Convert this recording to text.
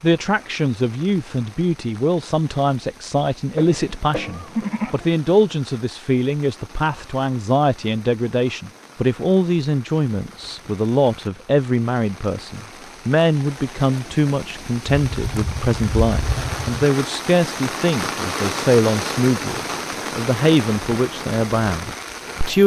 The attractions of youth and beauty will sometimes excite an illicit passion, but the indulgence of this feeling is the path to anxiety and degradation. But if all these enjoyments were the lot of every married person, men would become too much contented with the present life, and they would scarcely think, as they sail on smoothly, of the haven for which they are bound.